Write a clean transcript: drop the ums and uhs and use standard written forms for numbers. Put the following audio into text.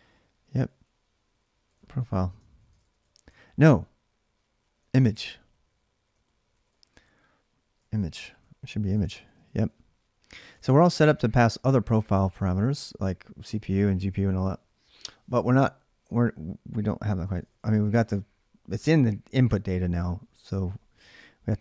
Yep. Profile. No. Image. Image. It should be image. Yep. So we're all set up to pass other profile parameters like CPU and GPU and all that. But we don't have that quite. I mean, we've got it's in the input data now. So we have